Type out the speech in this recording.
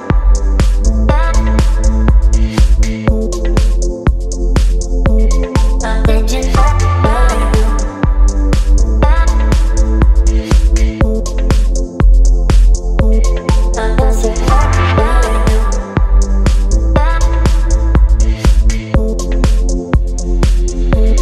(no speech)